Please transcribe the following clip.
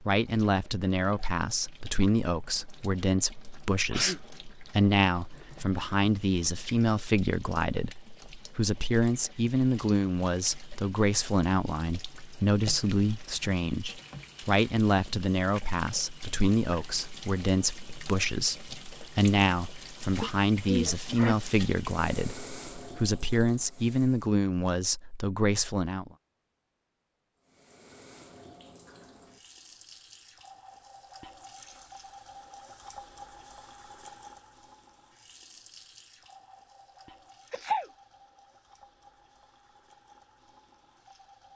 Right and left of the narrow pass between the oaks were dense bushes, and now from behind these a female figure glided, whose appearance even in the gloom was, though graceful in outline, noticeably strange. Right and left of the narrow pass between the oaks were dense bushes, and now from behind these a female figure glided, whose appearance even in the gloom was, though graceful in outline.